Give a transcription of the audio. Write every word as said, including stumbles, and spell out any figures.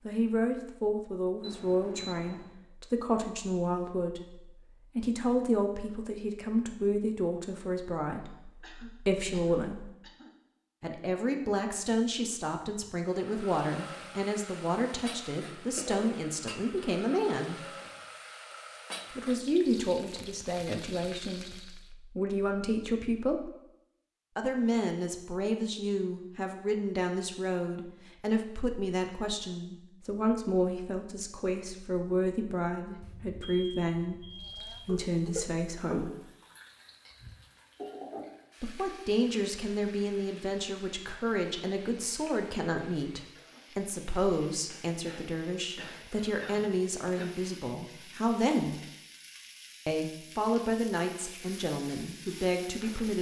For he rode forth with all his royal train to the cottage in the wild wood, and he told the old people that he had come to woo their daughter for his bride, if she were willing. At every black stone she stopped and sprinkled it with water, and as the water touched it, the stone instantly became a man. It was you who taught me to display adulation. Will you unteach your pupil? Other men as brave as you have ridden down this road and have put me that question. So once more he felt his quest for a worthy bride had proved vain, and turned his face home. But what dangers can there be in the adventure which courage and a good sword cannot meet? And suppose, answered the dervish, that your enemies are invisible, how then? A, followed by the knights and gentlemen, who begged to be permitted